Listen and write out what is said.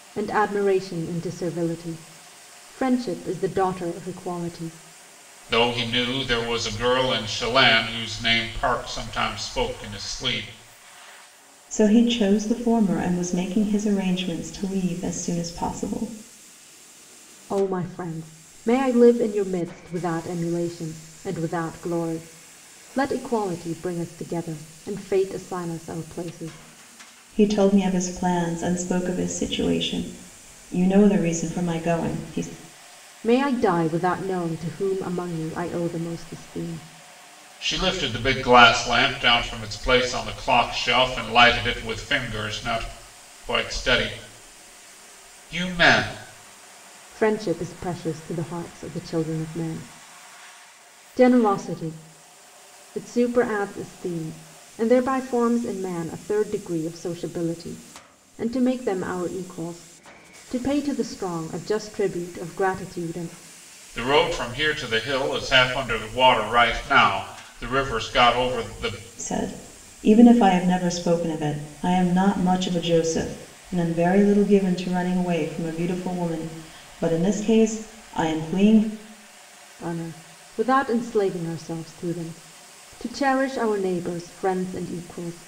and admiration into servility. Friendship is the daughter of equality. Though he knew there was a girl in Chelan whose name Park sometimes spoke in his sleep. So he chose the former and was making his arrangements to leave as soon as possible. O my friends, may I live in your midst without emulation and without glory. Let equality bring us together, and fate assign us our places. He told me of his plans and spoke of his situation. You know the reason for my going, he said. May I die without knowing to whom among you I owe the most esteem. She lifted the big glass lamp down from its place on the clock shelf and lighted it with fingers not quite steady. You men. Friendship is precious to the hearts of the children of men. Generosity. It superadds esteem, and thereby forms in man a third degree of sociability, and to make them our equals, to pay to the strong a just tribute of gratitude and... The road from here to the hill is half under the water right now. The river's got over the... said, even if I have never spoken of it, I am not much of a Joseph, and am very little given to running away from a beautiful woman, but in this case, I am fleeing honor, without enslaving ourselves to them, to cherish our neighbors, friends, and equals,